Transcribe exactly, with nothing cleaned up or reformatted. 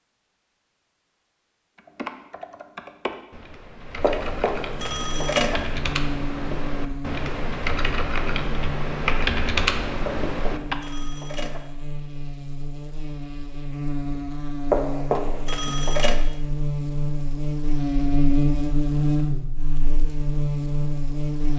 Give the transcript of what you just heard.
(no speech)